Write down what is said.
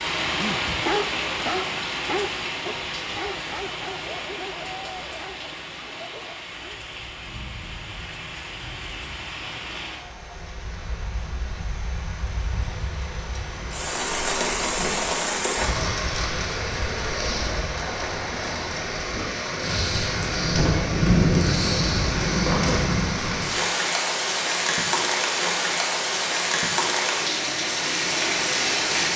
(no speech)